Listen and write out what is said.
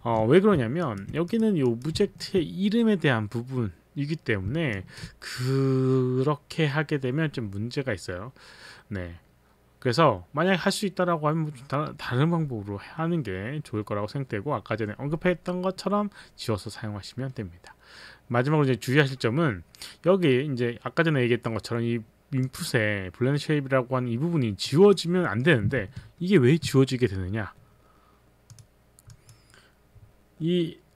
왜 그러냐면 여기는 이 오브젝트의 이름에 대한 부분이기 때문에 그렇게 하게 되면 좀 문제가 있어요. 네. 그래서 만약에 할 수 있다라고 하면 다른 방법으로 하는 게 좋을 거라고 생각되고, 아까 전에 언급했던 것처럼 지워서 사용하시면 됩니다. 마지막으로 이제 주의하실 점은, 여기 이제 아까 전에 얘기했던 것처럼 이 인풋에 블렌드 쉐입이라고 하는 이 부분이 지워지면 안 되는데, 이게 왜 지워지게 되느냐? 이